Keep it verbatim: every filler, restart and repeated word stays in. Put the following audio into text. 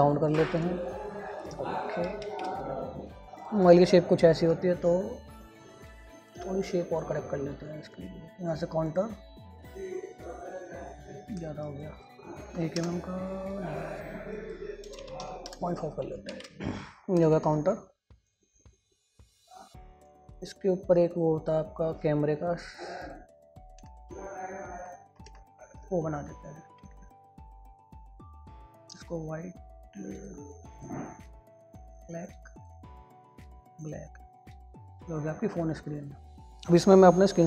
Round कर लेते हैं। ओके, मोबाइल की शेप कुछ ऐसी होती है तो थोड़ी शेप और करेक्ट कर लेते हैं इसकी। यहाँ से काउंटर ज़्यादा हो गया, एक एम एम का पॉइंट फाइव कर लेते हैं। ये हो गया काउंटर। इसके ऊपर एक वो होता है आपका कैमरे का, वो बना देते हैं। इसको वाइट, ब्लैक, ब्लैक। ये हो गया आपकी फ़ोन स्क्रीन। अब इसमें मैं अपने स्क्रीन